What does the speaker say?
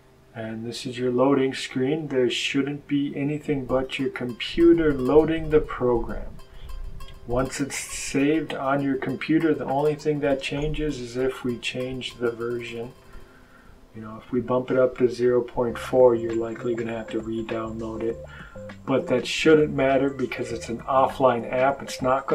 And this is your loading screen. There shouldn't be anything but your computer loading the program. Once it's saved on your computer, the only thing that changes is if we change the version. You know, if we bump it up to 0.4, you're likely going to have to re-download it. But that shouldn't matter because it's an offline app. It's not going